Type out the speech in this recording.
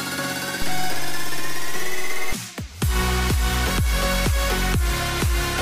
(no speech)